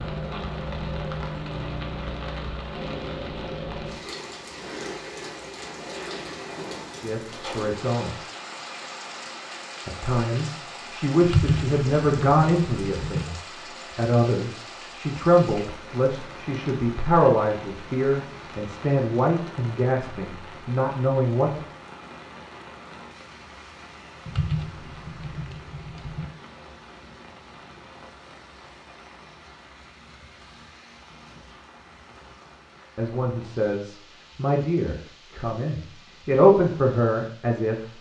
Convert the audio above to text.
Yes, Corazon. At times, she wished that she had never gone into the affair. At others, she trembled lest she should be paralyzed with fear and stand white and gasping, not knowing what. As one who says, "My dear, come in." It opened for her as if,